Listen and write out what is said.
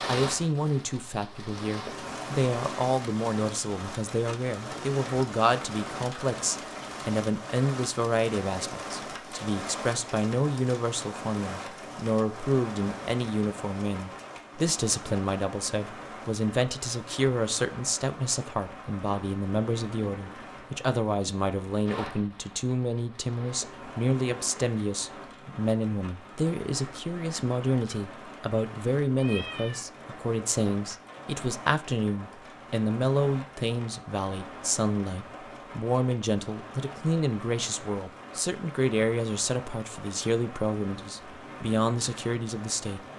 I have seen 1 or 2 fat people here. They are all the more noticeable because they are rare. They will hold God to be complex and of an endless variety of aspects, to be expressed by no universal formula, nor approved in any uniform manner. This discipline, my double said, was invented to secure a certain stoutness of heart and body in the members of the order, which otherwise might have lain open to too many timorous, merely abstemious men and women. There is a curious modernity about very many of Christ's recorded sayings. It was afternoon, and the mellow Thames Valley sunlight, warm and gentle, lit a clean and gracious world. Certain great areas are set apart for these yearly pilgrimages, beyond the securities of the state.